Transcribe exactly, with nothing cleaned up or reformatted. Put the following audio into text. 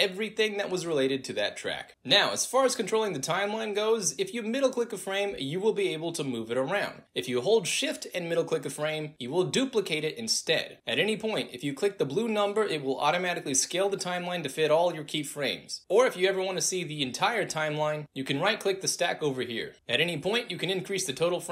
everything that was related to that track. Now, as far as controlling the timeline goes, if you middle click a frame, you will be able to move it around. If you hold shift and middle click a frame, you will duplicate it instead. At any point, if you click the blue number, it will automatically scale the timeline to fit all your keyframes. Or if you ever want to see the entire timeline, you can right click the stack over here. At any point, you can increase the total frame